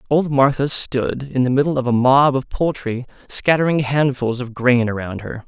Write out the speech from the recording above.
Old Martha stood in the middle of a mob of poultry, scattering handfuls of grain around her.